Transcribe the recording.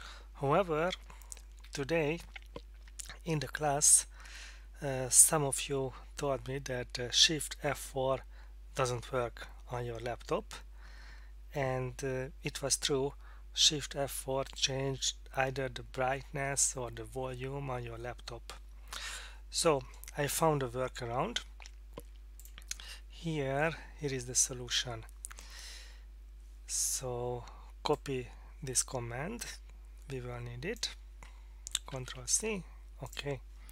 However, today in the class, some of you told me that Shift F4 doesn't work on your laptop, and it was true. Shift F4 changed either the brightness or the volume on your laptop. So I found a workaround. Here is the solution. So copy this command, we will need it, Ctrl+C, okay.